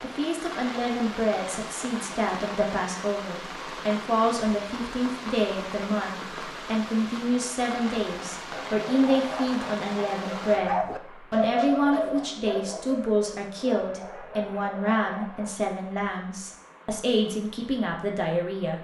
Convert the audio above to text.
The Feast of Unleavened Bread succeeds that of the Passover, and falls on the 15th day of the month, and continues 7 days, wherein they feed on unleavened bread, on every one of which days 2 bulls are killed, and 1 ram, and 7 lambs, as aids in keeping up the diarrhea.